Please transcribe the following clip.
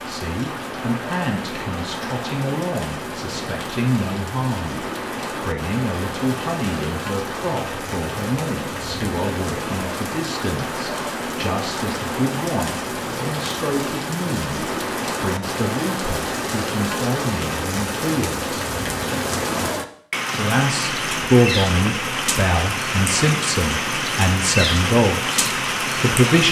See, an ant comes trotting along, suspecting no harm, bringing a little honey in her crop for her mates who are walking at a distance, just as the good wife, on a stroke of moon, brings the reaper who can play in the field. Lass, Bourbon, Bell and Simpson, and 7 dogs. The provision